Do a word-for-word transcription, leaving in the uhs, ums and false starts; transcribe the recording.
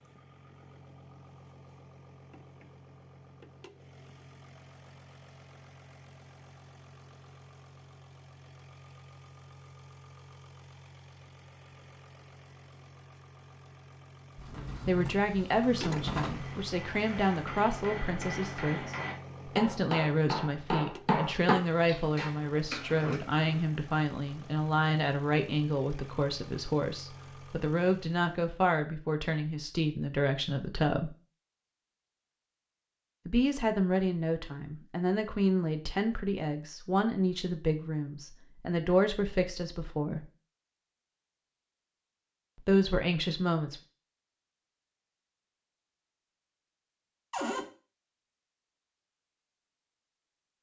They were dragging ever so much honey, which they crammed down the cross little princesses' throats. Instantly I rose to my feet, and trailing the rifle over my wrist strode, eyeing him defiantly, in a line at a right angle with the course of his horse. But the rogue did not go far before turning his steed in the direction of the tub. The bees had them ready in no time, and then the queen laid ten pretty eggs, one in each of the big rooms, and the doors were fixed as before. Those were anxious moments.